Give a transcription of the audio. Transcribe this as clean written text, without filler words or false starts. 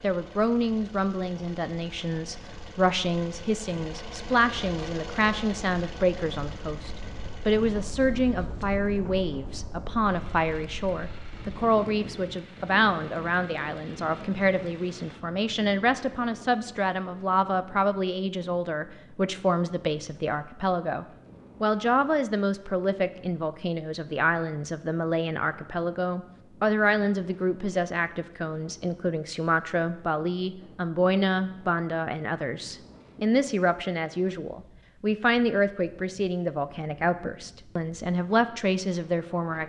There were groanings, rumblings, and detonations, rushings, hissings, splashings, and the crashing sound of breakers on the coast. But it was the surging of fiery waves upon a fiery shore. The coral reefs which abound around the islands are of comparatively recent formation and rest upon a substratum of lava probably ages older, which forms the base of the archipelago. While Java is the most prolific in volcanoes of the islands of the Malayan archipelago, other islands of the group possess active cones, including Sumatra, Bali, Amboina, Banda, and others. In this eruption, as usual, we find the earthquake preceding the volcanic outburst, and have left traces of their former